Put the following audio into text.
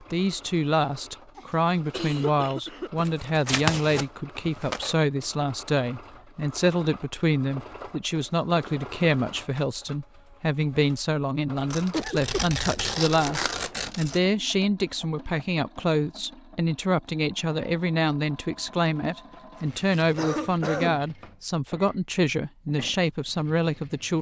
These two last, crying between whiles, wondered how the young lady could keep up so this last day, and settled it between them that she was not likely to care much for Helston, having been so long in London, left untouched to the last. And there she and Dixon were packing up clothes, and interrupting each other every now and then to exclaim at, and turn over with fond regard, some forgotten treasure in the shape of some relic of the children's